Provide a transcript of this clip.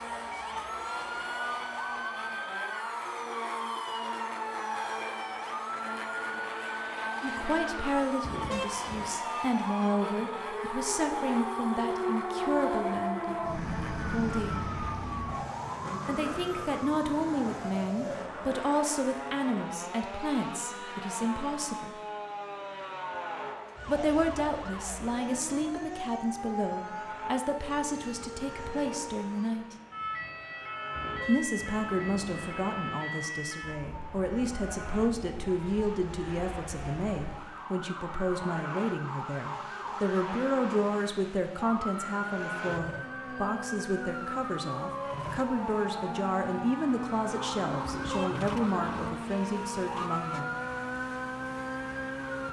Quite paralytic from disuse, and moreover, it was suffering from that incurable malady, old age. And they think that not only with men, but also with animals and plants, it is impossible. But they were doubtless lying asleep in the cabins below, as the passage was to take place during the night. Mrs. Packard must have forgotten all this disarray, or at least had supposed it to have yielded to the efforts of the maid, when she proposed my awaiting her there. There were bureau drawers with their contents half on the floor, boxes with their covers off, cupboard doors ajar, and even the closet shelves showing every mark of a frenzied search among them.